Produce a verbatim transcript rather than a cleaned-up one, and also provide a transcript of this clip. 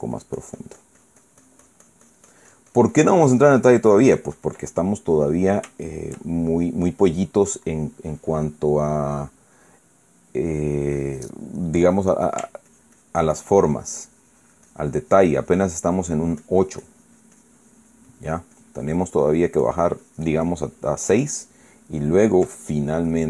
poco más profundo. ¿Por qué no vamos a entrar en detalle todavía? Pues porque estamos todavía eh, muy, muy pollitos en, en cuanto a, eh, digamos, a, a, a las formas, al detalle. Apenas estamos en un ocho, ¿ya? Tenemos todavía que bajar, digamos, a, a seis y luego finalmente